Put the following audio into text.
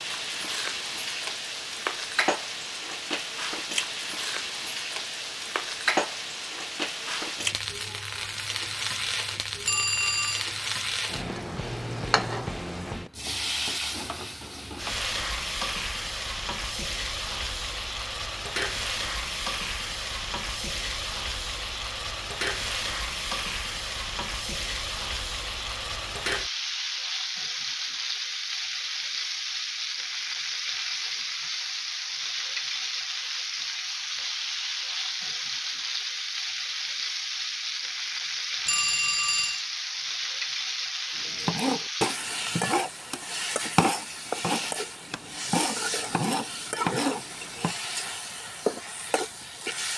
(no speech)